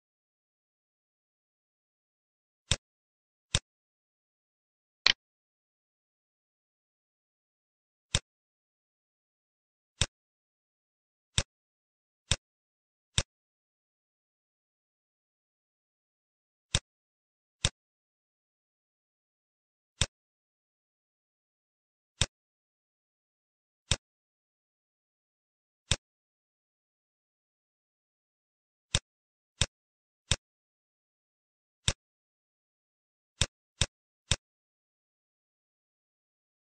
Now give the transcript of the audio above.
(no speech)